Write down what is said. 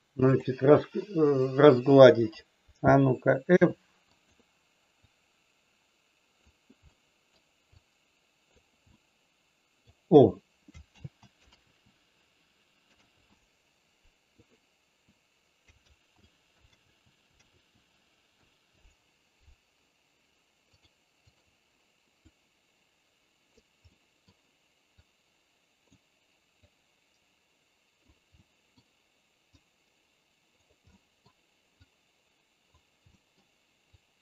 Значит, разгладить. А ну-ка, F. О.